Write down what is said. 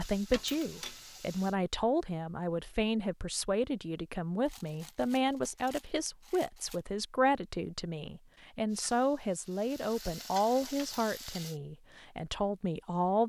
nothing but you. And when I told him I would fain have persuaded you to come with me, the man was out of his wits with his gratitude to me, and so has laid open all his heart to me, and told me all